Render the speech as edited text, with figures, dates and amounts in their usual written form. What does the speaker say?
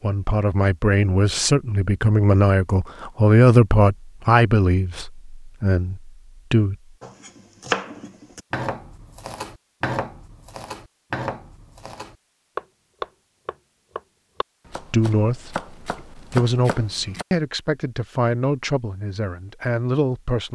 One part of my brain was certainly becoming maniacal, while the other part I believes and do it. Due north, there was an open seat. I had expected to find no trouble in his errand, and little personal